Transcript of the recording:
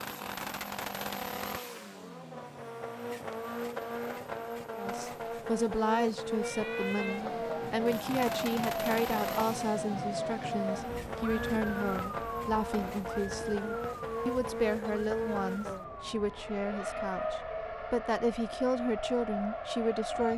was obliged to accept the money, and when Kiachi had carried out Alsazen's instructions, he returned home, laughing into his sleeve. He would spare her little ones, she would share his couch, but that if he killed her children, she would destroy